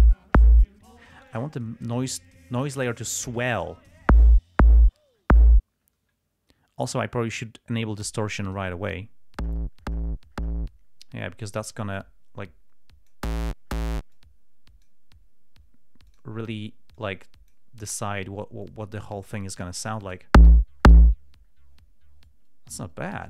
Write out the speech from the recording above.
I want the noise layer to swell. Also, I probably should enable distortion right away. Yeah, because that's gonna like really like decide what the whole thing is gonna sound like. That's not bad.